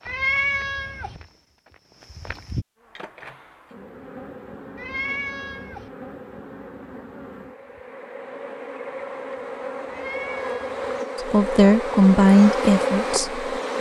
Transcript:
Of their combined efforts.